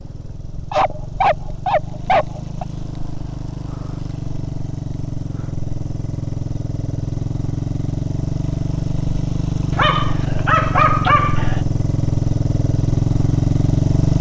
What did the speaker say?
(no speech)